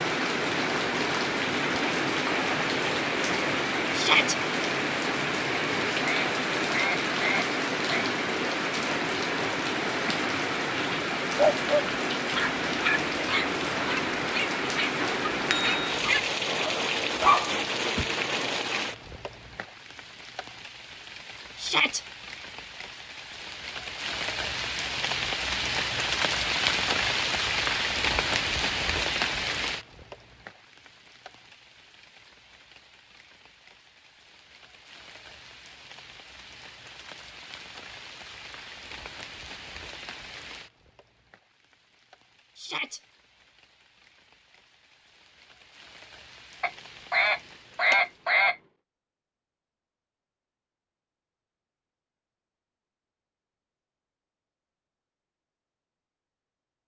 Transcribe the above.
Shit! Shit! Shit!